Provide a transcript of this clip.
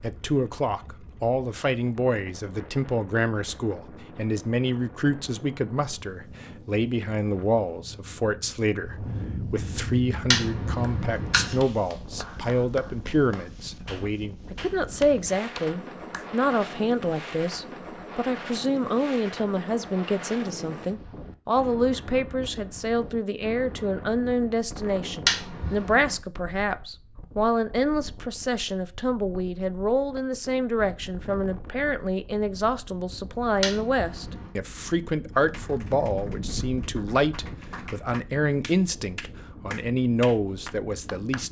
At 2 o'clock all the fighting boys of the Temple Grammar School, and as many recruits as we could muster, lay behind the walls of Fort Slatter, with 300 compact snowballs piled up in pyramids, awaiting... I could not say exactly, not offhand like this, but I presume only until my husband gets into something. All the loose papers had sailed through the air to an unknown destination, Nebraska perhaps, while an endless procession of tumbleweed had rolled in the same direction from an apparently inexhaustible supply in the west. A frequent artful ball which seemed to light with unerring instinct on any nose that was the least